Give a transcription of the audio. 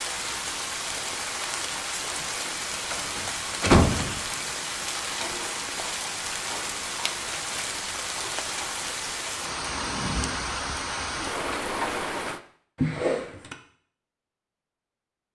(no speech)